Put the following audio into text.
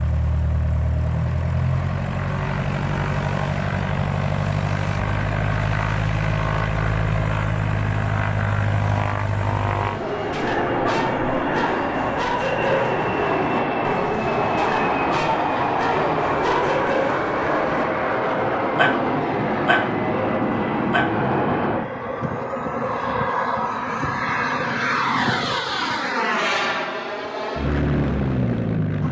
(no speech)